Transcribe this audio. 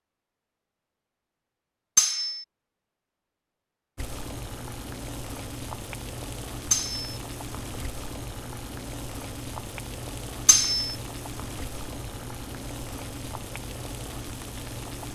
(no speech)